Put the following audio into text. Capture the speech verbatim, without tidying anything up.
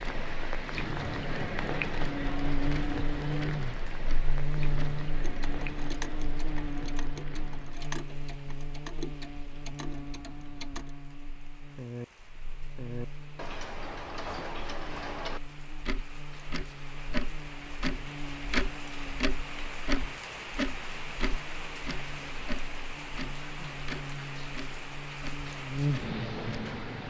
(no speech)